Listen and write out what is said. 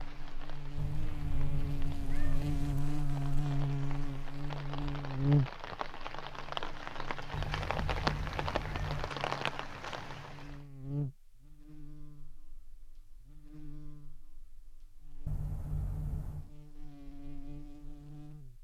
(no speech)